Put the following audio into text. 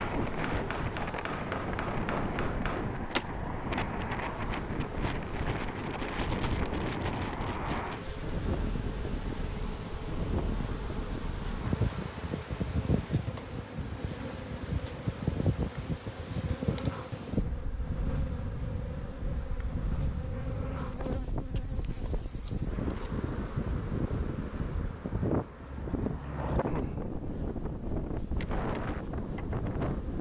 (no speech)